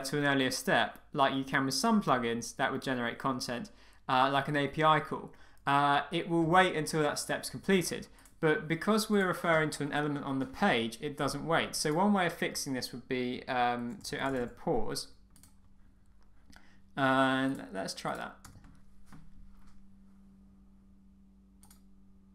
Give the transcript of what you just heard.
to an earlier step, like you can with some plugins that would generate content, like an API call, it will wait until that step's completed. But because we're referring to an element on the page, it doesn't wait. So one way of fixing this would be to add in a pause. And let's try that.